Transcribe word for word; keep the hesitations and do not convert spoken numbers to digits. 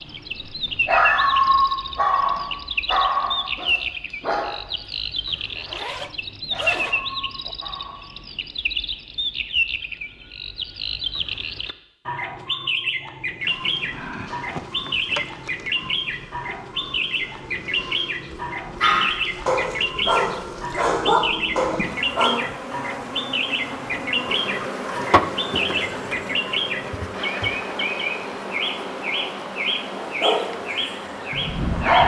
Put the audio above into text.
(no speech)